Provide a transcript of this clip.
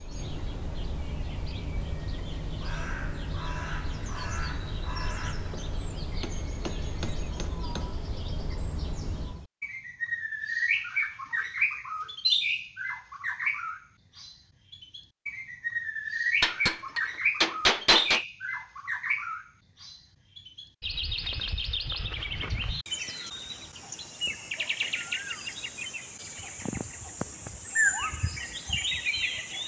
(no speech)